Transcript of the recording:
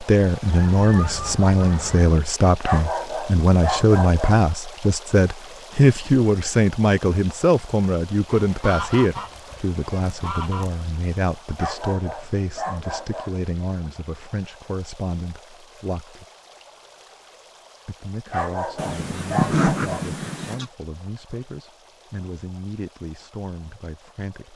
There, an enormous smiling sailor stopped me, and when I showed my pass, just said, "If you were St. Michael himself, comrade, you couldn't pass here." Through the glass of the door, I made out the distorted face and gesticulating arms of a French correspondent, locked. At the Mikau outside, a man with a armful of newspapers, and was immediately stormed by frantic